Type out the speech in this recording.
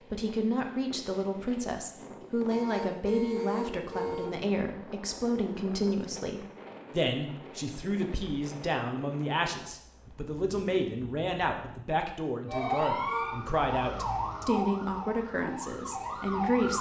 but he could not reach the little princess, who lay like a baby laughter cloud in the air, exploding continuously. Then she threw the peas down among the ashes, but the little maiden ran out at the back door into the garden and cried out, "Standing awkward occurrences and griefs